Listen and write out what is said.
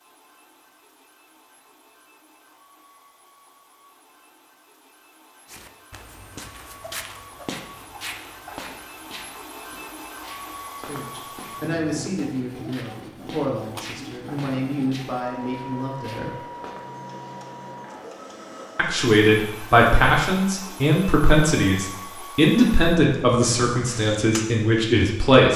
And I was seated with you, Coraline, sister, whom I amused by making love to her. Actuated by passions and propensities independent of the circumstances in which it is placed.